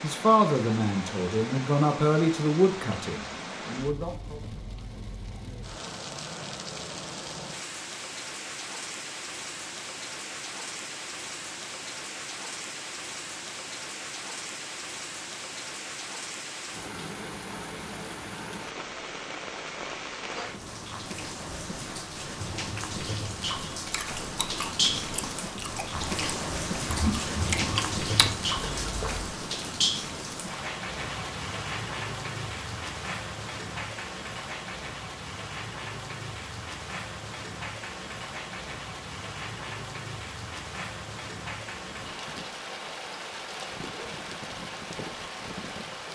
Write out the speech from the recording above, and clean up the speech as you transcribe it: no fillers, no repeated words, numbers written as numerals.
His father, the man told him, had gone up early to the wood cutting and would not...